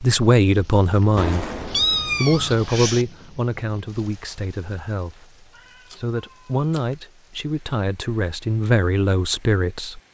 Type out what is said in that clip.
This weighed upon her mind, more so probably on account of the weak state of her health, so that one night she retired to rest in very low spirits.